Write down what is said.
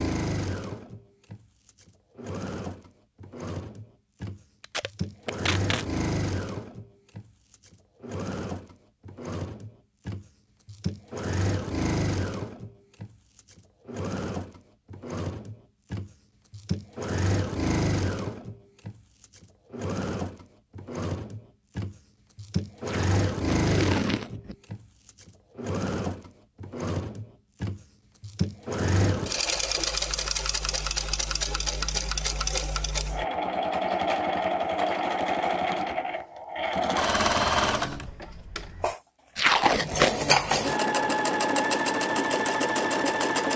(no speech)